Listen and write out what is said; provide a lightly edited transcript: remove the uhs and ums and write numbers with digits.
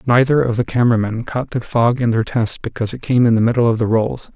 Neither of the cameramen caught the fog in their test because it came in the middle of the rolls.